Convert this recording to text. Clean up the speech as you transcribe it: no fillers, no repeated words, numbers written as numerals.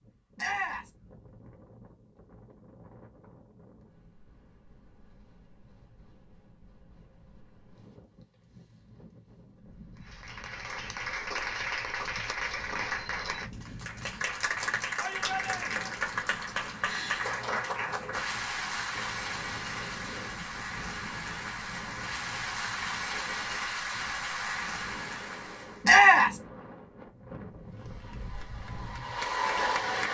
Ah! Are you ready? Ah!